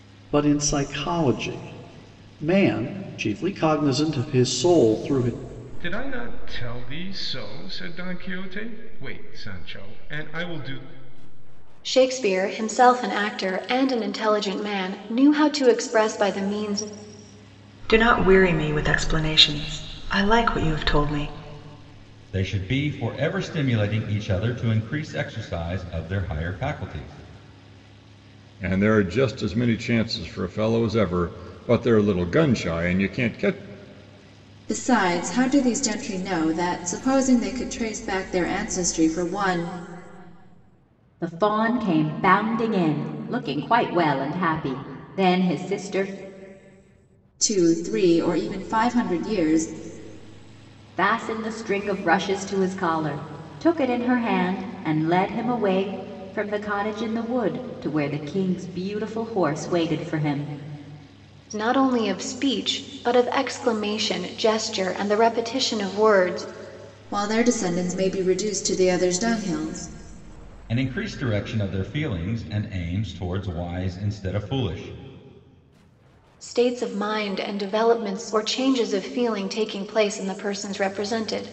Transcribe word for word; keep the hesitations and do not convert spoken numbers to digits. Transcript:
but in psychology. Man, chiefly cognizant of his soul through his... Did I not tell thee so, said Don Quixote? Wait, Sancho, and I will do... Shakespeare, himself an actor and an intelligent man, knew how to express by the means... Do not weary me with explanations. I like what you have told me. They should be forever stimulating each other to increase exercise of their higher faculties. And there are just as many chances for a fellow as ever, but they're a little gun-shy and you can't get... Besides, how do these gentry know that, supposing they could trace back their ancestry for one... The fawn came bounding in, looking quite well and happy. Then his sister... Two, three, or even five hundred years... fastened the string of rushes to his collar, took it in her hand, and led him away from the cottage in the wood to where the king's beautiful horse waited for him. Not only of speech, but of exclamation, gesture, and the repetition of words, while their descendants may be reduced to the others' dunghills. An increased direction of their feelings and aims towards wise instead of foolish. States of mind and developments or changes of feeling taking place in the persons represented.